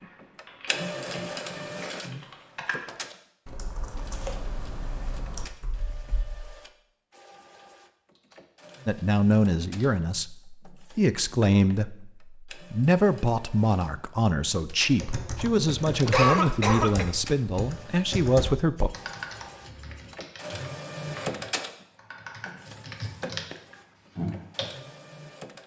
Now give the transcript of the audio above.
now known as Uranus, he exclaimed, "Never bought monarch honor so cheap." She was as much at home with the needle and the spindle as she was with her book.